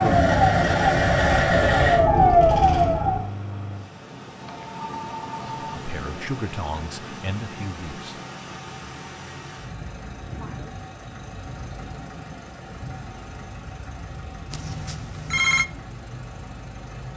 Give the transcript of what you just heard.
Pair of sugar tongs and a few leaves.